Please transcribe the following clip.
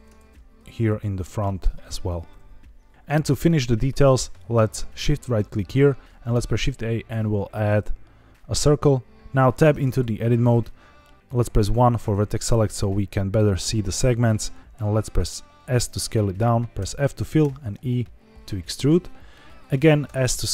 here in the front as well. And to finish the details, let's shift right click here and let's press Shift A and we'll add a circle. Now tab into the edit mode. Let's press 1 for vertex select so we can better see the segments, and let's press S to scale it down, press F to fill and E to extrude. Again S to